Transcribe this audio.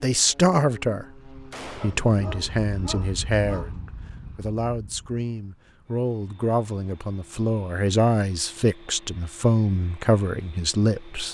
They starved her. He twined his hands in his hair and, with a loud scream, rolled grovelling upon the floor, his eyes fixed and the foam covering his lips.